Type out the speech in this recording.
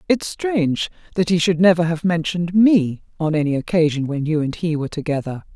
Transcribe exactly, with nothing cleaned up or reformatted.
It's strange that he should never have mentioned me on any occasion when you and he were together.